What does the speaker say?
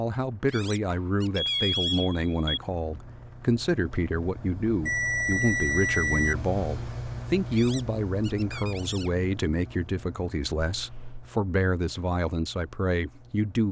How bitterly I rue that fatal morning when I called. Consider, Peter, what you do. You won't be richer when you're bald. Think you, by rending curls away to make your difficulties less? Forbear this violence, I pray. You do